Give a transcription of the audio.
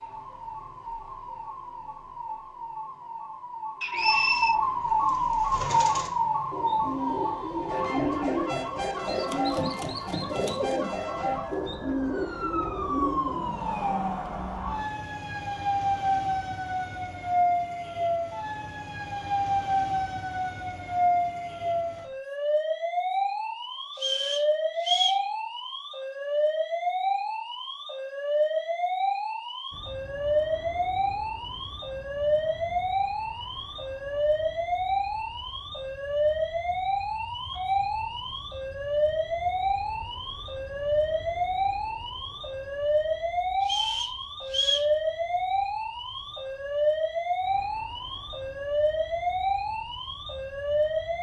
(no speech)